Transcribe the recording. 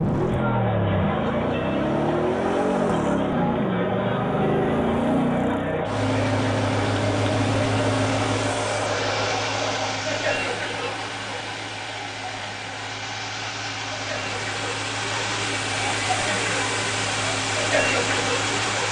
(no speech)